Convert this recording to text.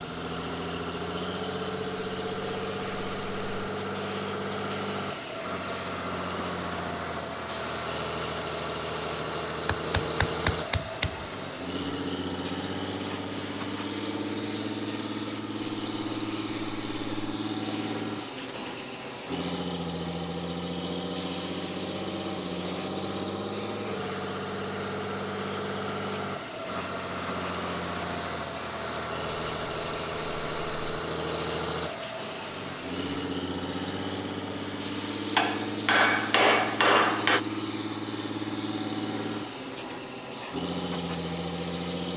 (no speech)